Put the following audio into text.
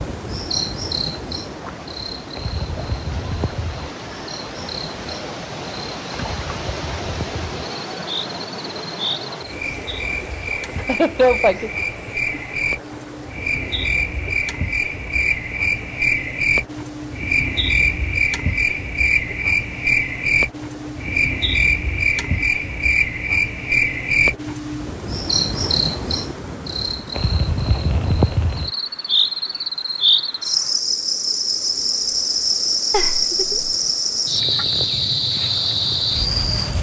No paquete.